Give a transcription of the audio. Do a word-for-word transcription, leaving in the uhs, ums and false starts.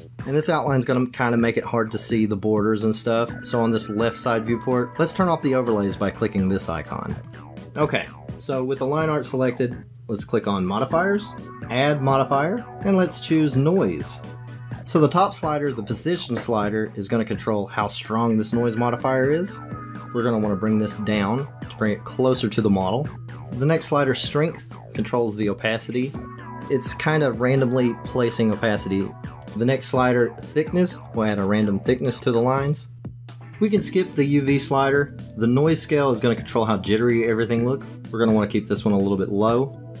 And this outline is going to kind of make it hard to see the borders and stuff. So on this left side viewport, let's turn off the overlays by clicking this icon. Okay, so with the line art selected, let's click on Modifiers, Add Modifier, and let's choose Noise. So the top slider, the position slider, is going to control how strong this noise modifier is. We're going to want to bring this down to bring it closer to the model. The next slider, Strength, controls the opacity. It's kind of randomly placing opacity. The next slider, Thickness, will add a random thickness to the lines. We can skip the U V slider. The noise scale is going to control how jittery everything looks. We're going to want to keep this one a little bit low.